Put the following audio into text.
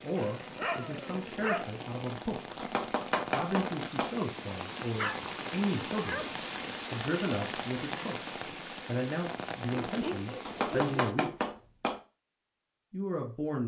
Or is there some character out of a book? Robinson Crusoe, say, or Amy Hilbert, had driven up with a cloak and announced the intention of spending a week. "You are a born